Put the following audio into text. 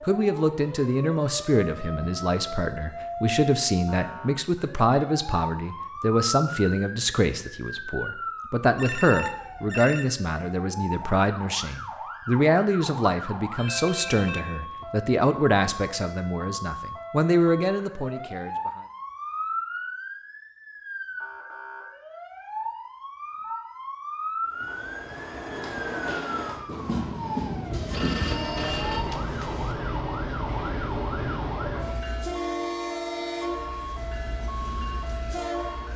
Could we have looked into the innermost spirit of him and his life's partner, we should have seen that, mixed with the pride of his poverty, there was some feeling of disgrace that he was poor, but that with her, regarding this matter, there was neither pride nor shame. The realities of life had become so stern to her that the outward aspects of them were as nothing. When they were again in the pony carriage behind